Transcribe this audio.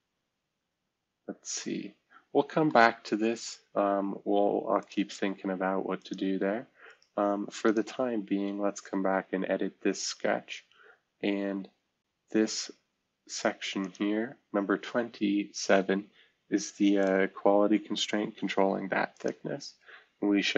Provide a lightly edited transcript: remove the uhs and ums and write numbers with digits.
Let's see. We'll come back to this. I'll keep thinking about what to do there. For the time being, let's come back and edit this sketch. And this section here, number 27, is the quality constraint controlling that thickness. We should